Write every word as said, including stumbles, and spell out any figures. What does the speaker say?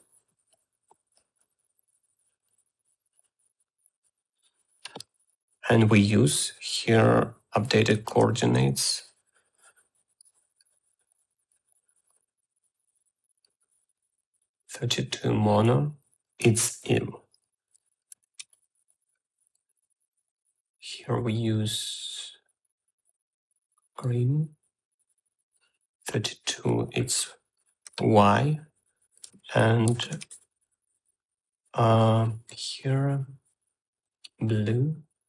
And we use here updated coordinates. thirty-two mono, it's im. Here we use green. thirty-two, it's y. And uh, here blue,